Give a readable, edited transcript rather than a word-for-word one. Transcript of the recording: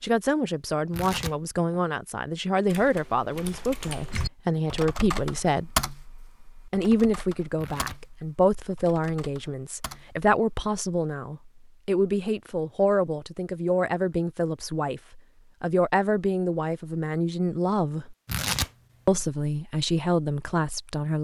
She got so much absorbed in watching what was going on outside that she hardly heard her father when he spoke to her, and they had to repeat what he said. And even if we could go back and both fulfill our engagements, if that were possible now, it would be hateful, horrible to think of your ever being Philip's wife, of your ever being the wife of a man you didn't love. Impulsively, as she held them clasped on her